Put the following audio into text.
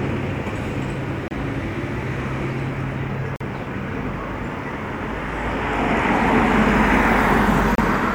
(no speech)